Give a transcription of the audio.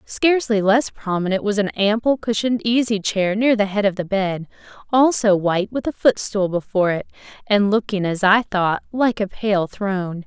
Scarcely less prominent was an ample cushioned easy chair near the head of the bed, also white with a footstool before it, and looking, as I thought, like a pale throne.